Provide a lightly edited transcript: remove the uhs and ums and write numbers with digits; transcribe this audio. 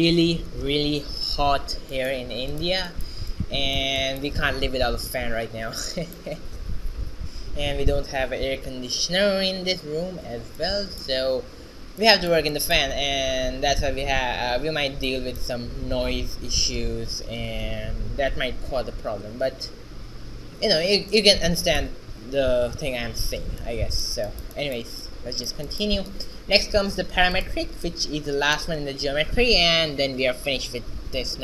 really hot here in India, and we can't live without a fan right now. And we don't have an air conditioner in this room as well, so we have to work in the fan, and that's why we might deal with some noise issues, and that might cause a problem. But you know, you can understand the thing I'm saying, I guess. So anyways, let's just continue. Next comes the parametric, which is the last one in the geometry, and then we are finished with this.